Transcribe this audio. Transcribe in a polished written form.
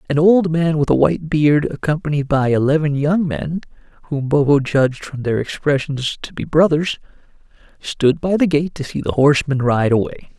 An old man with a white beard, accompanied by 11 young men, whom Bobo judged from their expressions to be brothers, stood by the gate to see the horsemen ride away.